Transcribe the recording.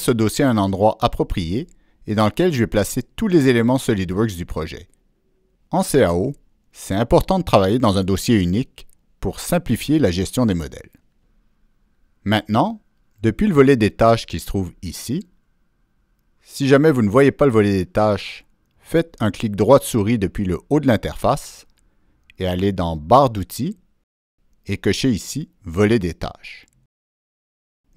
ce dossier à un endroit approprié et dans lequel je vais placer tous les éléments SolidWorks du projet. En CAO, c'est important de travailler dans un dossier unique pour simplifier la gestion des modèles. Maintenant, depuis le volet des tâches qui se trouve ici, si jamais vous ne voyez pas le volet des tâches, faites un clic droit de souris depuis le haut de l'interface et allez dans Barre d'outils et cochez ici Volet des tâches.